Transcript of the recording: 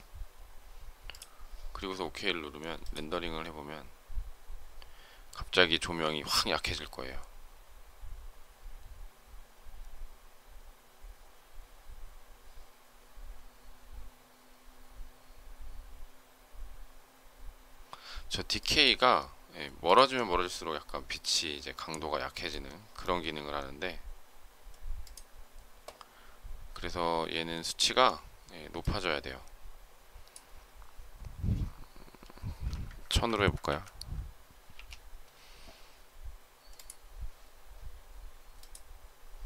그리고서 OK를 누르면 렌더링을 해보면 갑자기 조명이 확 약해질 거예요. 저 DK가 멀어지면 멀어질수록 약간 빛이 이제 강도가 약해지는 그런 기능을 하는데, 그래서 얘는 수치가 높아져야 돼요. 1000으로 해볼까요?